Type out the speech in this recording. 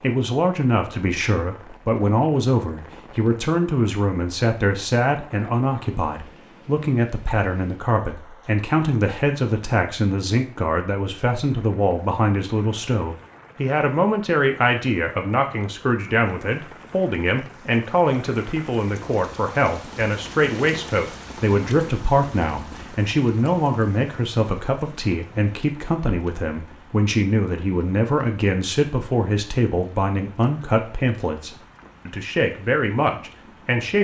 It was large enough, to be sure, but when all was over, he returned to his room and sat there sad and unoccupied, looking at the pattern in the carpet, and counting the heads of the tacks in the zinc guard that was fastened to the wall behind his little stove. He had a momentary idea of knocking Scrooge down with it, holding him, and calling to the people in the court for help and a strait waistcoat. They would drift apart now, and she would no longer make herself a cup of tea and keep company with him, when she knew that he would never again sit before his table binding uncut pamphlets. To shake very much, and shave